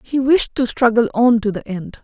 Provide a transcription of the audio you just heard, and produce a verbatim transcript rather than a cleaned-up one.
He wished to struggle on to the end.